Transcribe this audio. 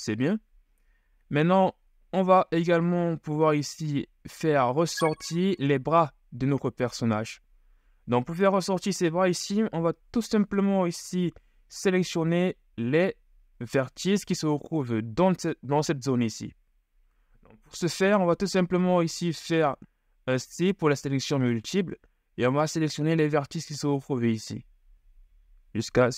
c'est bien. Maintenant, on va également pouvoir ici faire ressortir les bras de notre personnage. Donc, pour faire ressortir ces bras ici, on va tout simplement ici sélectionner les vertices qui se retrouvent dans cette zone ici. Donc, pour ce faire, on va tout simplement ici faire un C pour la sélection multiple et on va sélectionner les vertices qui se retrouvent ici jusqu'à